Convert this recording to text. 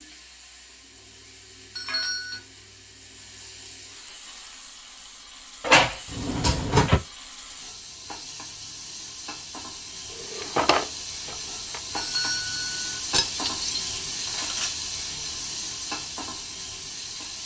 (no speech)